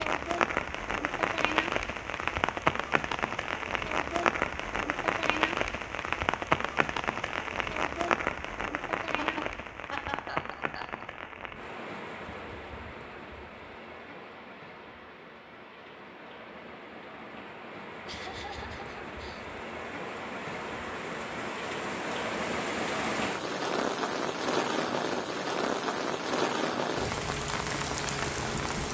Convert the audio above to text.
(no speech)